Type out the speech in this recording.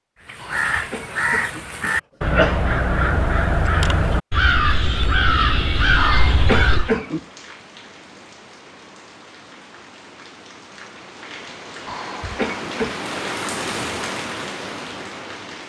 (no speech)